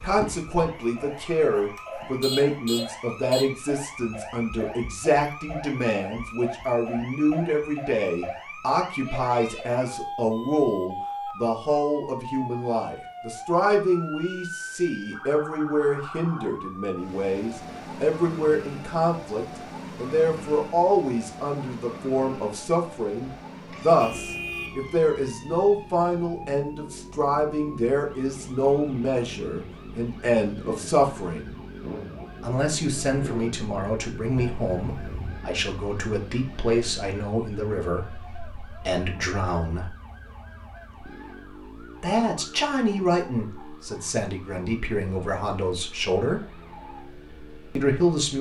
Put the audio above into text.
Consequently, the terror for the maintenance of that existence under exacting demands which are renewed every day occupies as a rule the whole of human life. The striving we see everywhere hindered in many ways, everywhere in conflict, and therefore always under the form of suffering. Thus, if there is no final end of striving, there is no measure and end of suffering. Unless you send for me tomorrow to bring me home, I shall go to a deep place I know in the river and drown. That's Johnny writin', said Sandy Grundy, peering over Hondo's shoulder. Peter Hildesmuth